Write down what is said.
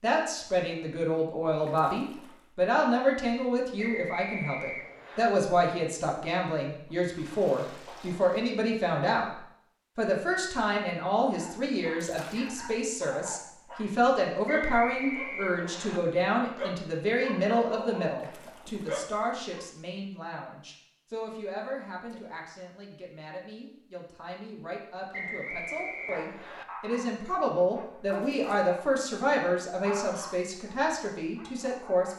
That's spreading the good old oil, Bobby. But I'll never tangle with you if I can help it. That was why he had stopped gambling years before anybody found out. For the first time in all his 3 years of deep space service, he felt an overpowering urge to go down into the very middle of the middle, to the starship's main lounge. So if you ever happen to accidentally get mad at me, you'll tie me right up into a pretzel? It is improbable that we are the first survivors of a subspace catastrophe to set course